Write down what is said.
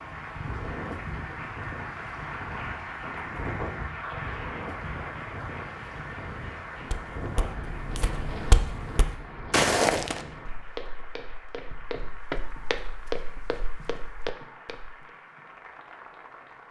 (no speech)